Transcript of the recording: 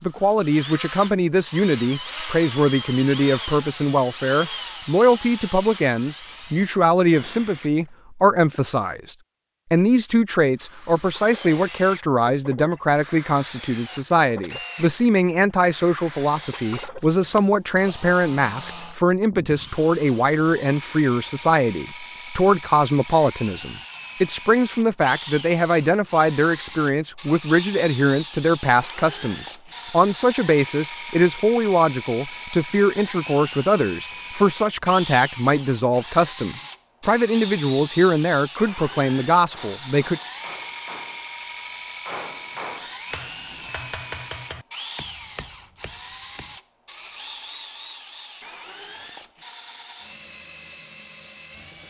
The qualities which accompany this unity, praiseworthy community of purpose and welfare, loyalty to public ends, mutuality of sympathy, are emphasized. And these two traits are precisely what characterize the democratically constituted society. The seeming anti-social philosophy was a somewhat transparent mask for an impetus toward a wider and freer society, toward cosmopolitanism. It springs from the fact that they have identified their experience with rigid adherence to their past customs. On such a basis, it is wholly logical to fear intercourse with others, for such contact might dissolve custom. Private individuals here and there could proclaim the gospel. They could